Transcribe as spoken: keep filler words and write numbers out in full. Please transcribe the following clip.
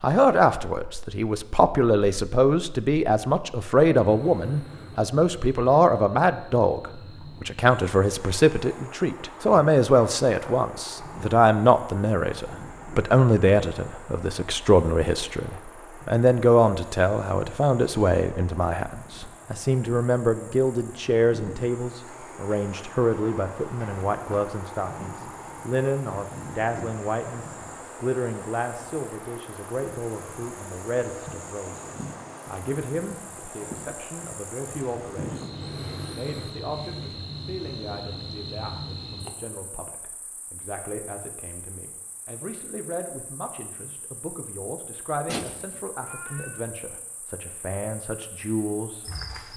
I heard afterwards that he was popularly supposed to be as much afraid of a woman as most people are of a mad dog, which accounted for his precipitate retreat. So I may as well say at once that I am not the narrator, but only the editor of this extraordinary history, and then go on to tell how it found its way into my hands. I seem to remember gilded chairs and tables, arranged hurriedly by footmen in white gloves and stockings, linen of dazzling whiteness, glittering glass silver dishes, a great bowl of fruit, and the reddest of roses. I give it him with the exception of a very few alterations, made with the object of concealing the identity of the applicant from the general public, exactly as it came to me. I have recently read with much interest a book of yours describing a Central African adventure. Such a fan, such jewels.